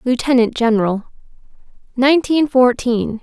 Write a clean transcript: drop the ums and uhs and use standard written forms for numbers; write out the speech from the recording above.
Lieutenant General. 1914.